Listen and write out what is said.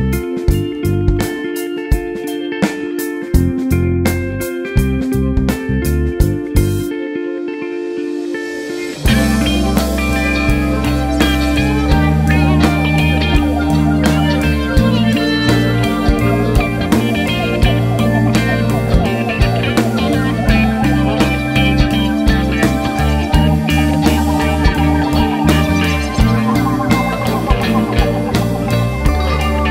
(no speech)